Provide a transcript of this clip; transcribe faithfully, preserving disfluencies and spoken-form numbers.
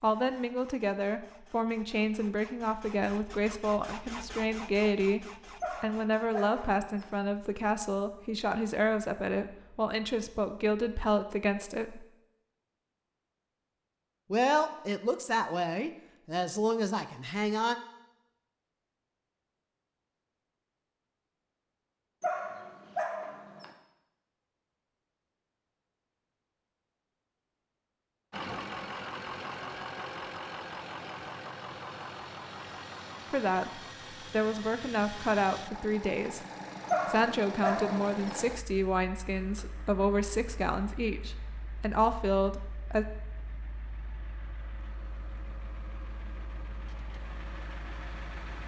All then mingle together, forming chains and breaking off again with graceful, unconstrained gaiety, and whenever Love passed in front of the castle, he shot his arrows up at it, while Interest spoke gilded pellets against it. Well, it looks that way, as long as I can hang on. For that, there was work enough cut out for three days. Sancho counted more than sixty wineskins of over six gallons each, and all filled as